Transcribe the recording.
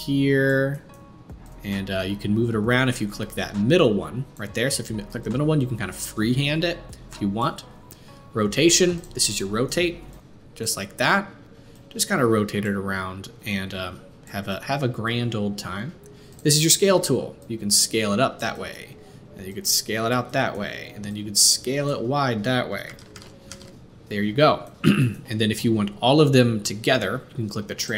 here. And you can move it around if you click that middle one right there. So if you click the middle one, you can kind of freehand it if you want. Rotation, this is your rotate, just like that. Just kind of rotate it around and have a grand old time. This is your scale tool. You can scale it up that way, and you could scale it out that way, and then you could scale it wide that way. There you go. And then if you want all of them together, you can click the